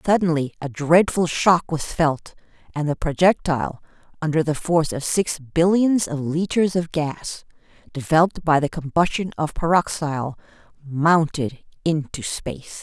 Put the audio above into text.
Suddenly, a dreadful shock was felt, and the projectile, under the force of 6 billions of liters of gas, developed by the combustion of peroxide, mounted into space.